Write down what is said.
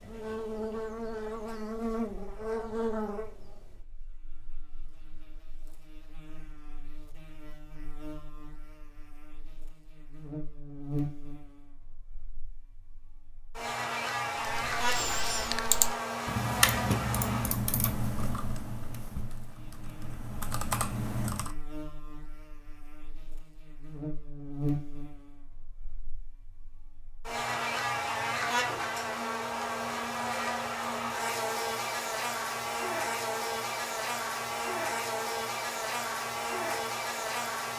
(no speech)